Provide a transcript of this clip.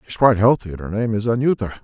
She's quite healthy and her name is Anyuta.